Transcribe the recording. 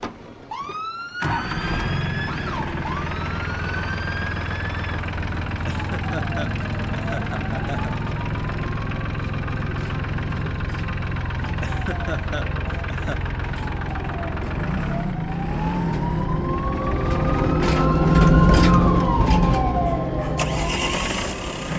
(no speech)